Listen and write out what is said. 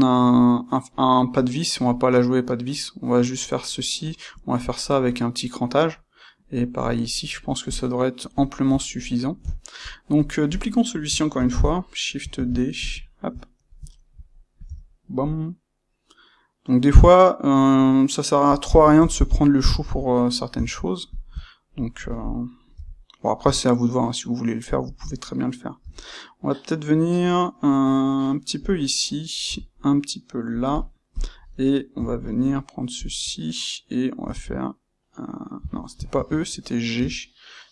un pas de vis, on va pas la jouer pas de vis, on va juste faire ceci, on va faire ça avec un petit crantage, et pareil ici, je pense que ça devrait être amplement suffisant. Donc dupliquons celui-ci encore une fois, Shift D, hop, bam. Donc des fois, ça sert à trop à rien de se prendre le chou pour certaines choses, donc bon après c'est à vous de voir, hein. Si vous voulez le faire, vous pouvez très bien le faire. On va peut-être venir un petit peu ici, un petit peu là, et on va venir prendre ceci, et on va faire non c'était pas E, c'était G,